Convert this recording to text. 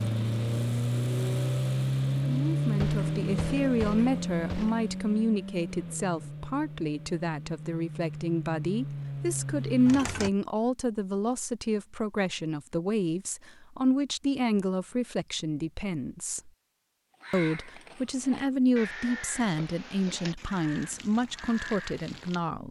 Movement of the ethereal matter might communicate itself partly to that of the reflecting body. This could in nothing alter the velocity of progression of the waves, on which the angle of reflection depends. Road, which is an avenue of deep sand and ancient pines, much contorted and gnarled.